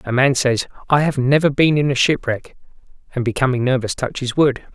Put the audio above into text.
A man says, "I have never been in a shipwreck," and becoming nervous touches wood.